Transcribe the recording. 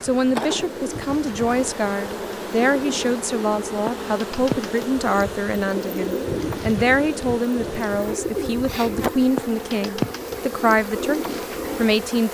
So when the bishop was come to Joyous-Gard, there he showed Sir Launcelot how the Pope had written to Arthur and Anduin, and there he told him the perils if he withheld the Queen from the King, the cry of the turkey, from 1830